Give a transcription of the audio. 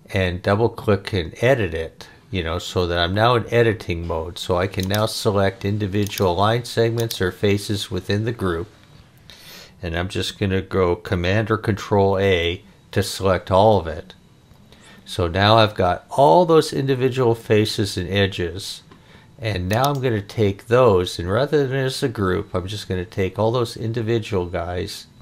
and double click and edit it, you know, so that I'm now in editing mode. So I can now select individual line segments or faces within the group. And I'm just going to go Command or Control A to select all of it. So now I've got all those individual faces and edges. And now I'm going to take those, and rather than as a group, I'm just going to take all those individual guys